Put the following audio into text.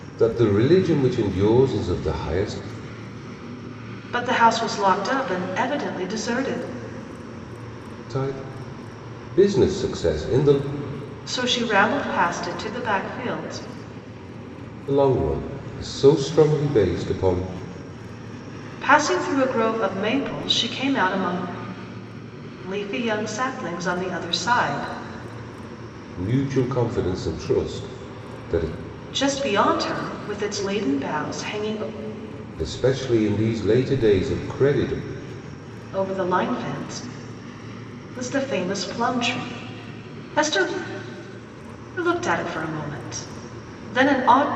That the religion which endures is of the highest. But the house was locked up and evidently deserted. Type business success in the... So she rambled past it to the back fields. The long run is so strongly based upon... Passing through a grove of maples, she came out among leafy young saplings on the other side. Mutual confidence and trust that it... Just beyond her, with its laden boughs hanging... Especially in these later days of credit... Over the line fence was the famous plum tree. Esther looked at it for a moment. Then an odd